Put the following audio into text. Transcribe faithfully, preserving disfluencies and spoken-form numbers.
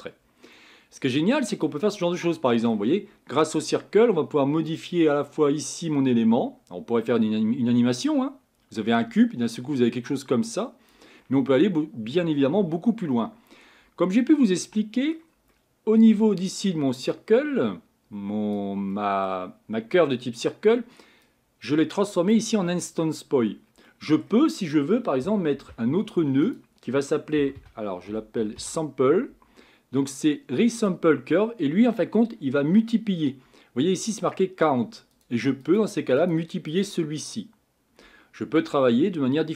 traits. Ce qui est génial, c'est qu'on peut faire ce genre de choses. Par exemple, vous voyez, grâce au circle, on va pouvoir modifier à la fois ici mon élément. Alors, on pourrait faire une, une animation. Hein. Vous avez un cube, et d'un seul coup, vous avez quelque chose comme ça. Mais on peut aller bien évidemment beaucoup plus loin. Comme j'ai pu vous expliquer, au niveau d'ici de mon circle, mon, ma, ma curve de type circle, je l'ai transformé ici en instance point. Je peux, si je veux, par exemple, mettre un autre nœud qui va s'appeler, alors je l'appelle sample. Donc c'est resample curve, et lui, en fin de compte, il va multiplier. Vous voyez ici, c'est marqué count. Et je peux, dans ces cas-là, multiplier celui-ci. Je peux travailler de manière différente.